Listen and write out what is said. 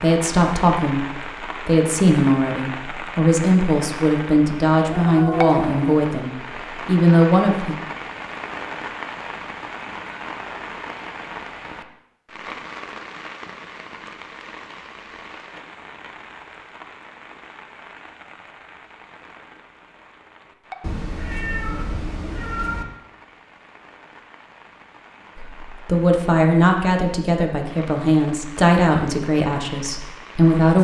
They had stopped talking. They had seen him already, or his impulse would have been to dodge behind the wall and avoid them, even though one of them... The wood fire, not gathered together by careful hands, died out into gray ashes, and without a